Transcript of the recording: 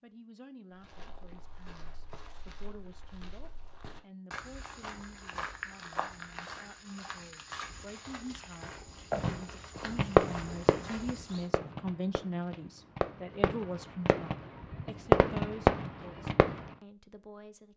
But he was only laughing for his pains. The water was turned off, and the poor silly nigger was flooding and out in the cold, breaking his heart, and he was exploding in the most tedious mess of conventionalities that ever was contrived, except those, of course, to the boys of the